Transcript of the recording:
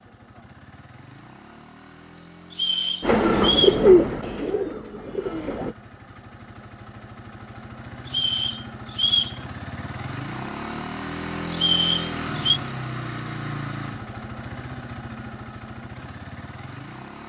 (no speech)